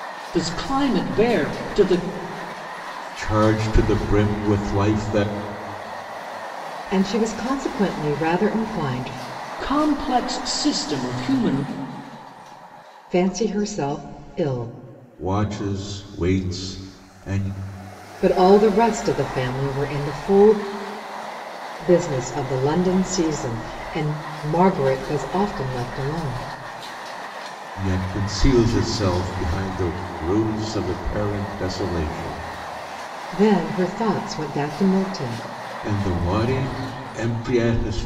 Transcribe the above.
Does climate bear to the charged to the brim with life that... And she was consequently rather inclined. Complex system of human... Fancied herself ill. Watches, waits, and... But all the rest of the family were in the full business of the London season, and Margaret was often left alone. Yet conceals itself behind the rose of apparent desolation. Then her thoughts went back to Milton. And the wide, empty atmosphere